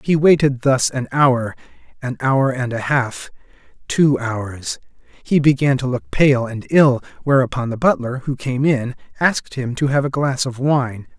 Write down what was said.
He waited thus an hour and a half, 2 hours. He began to look pale and ill, whereupon the butler, who came in, asked him to have a glass of wine,